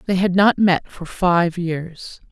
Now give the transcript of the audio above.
They had not met for 5 years.